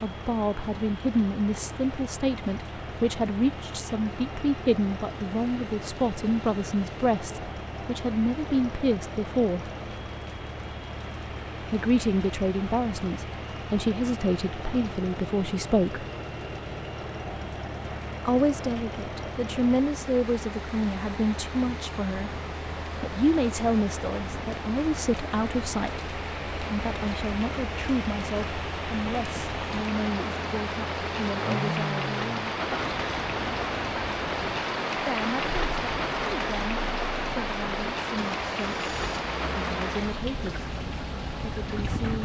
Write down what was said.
of Bob had been hidden in this simple statement, which had reached some deeply hidden but vulnerable spot in Brotherson's breast, which had never been pierced before. Her greeting betrayed embarrassment, and she hesitated painfully before she spoke. Always delicate, the tremendous labours of the Crimea had been too much for her. But you may tell Miss Doris that I will sit out of sight, and that I shall not obtrude myself unless my name is brought up in an undesirable light." "There, my prince, let me see again," said the lady, sitting up straight. "It was in the papers. It had been seen